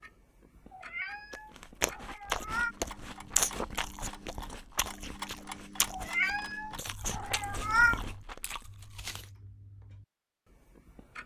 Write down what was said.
(no speech)